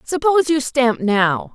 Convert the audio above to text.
Suppose you stamp now.